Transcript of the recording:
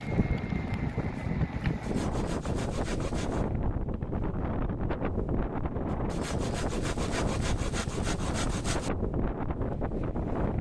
(no speech)